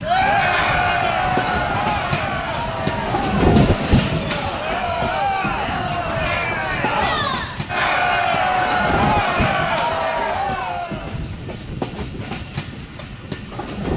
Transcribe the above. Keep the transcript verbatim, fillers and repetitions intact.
(no speech)